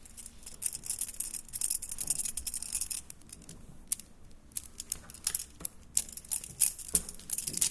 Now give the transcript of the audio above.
(no speech)